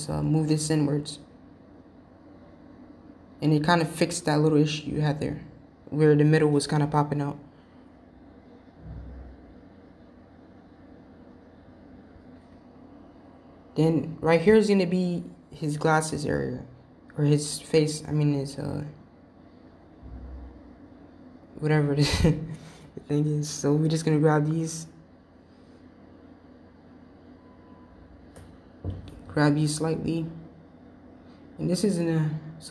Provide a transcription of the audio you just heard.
move this inwards. And it kind of fixed that little issue you had there, where the middle was kind of popping out. Then right here is going to be his glasses area, or his face, I mean his, whatever the thing is. So we're just going to grab these. Grab these slightly. And this is in a